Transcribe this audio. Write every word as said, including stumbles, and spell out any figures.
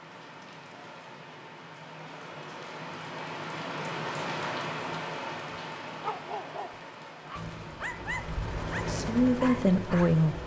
Smooth as an oil.